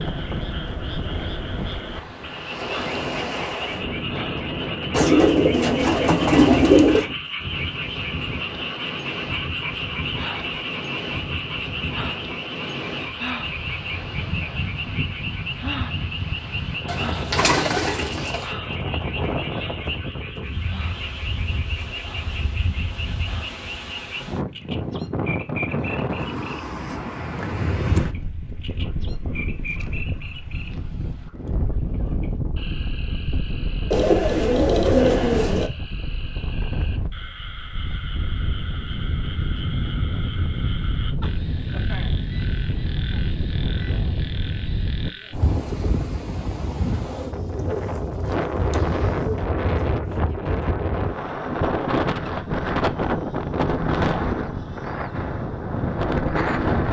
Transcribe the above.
(no speech)